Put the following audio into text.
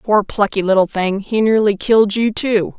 Poor plucky little thing, he nearly killed you too.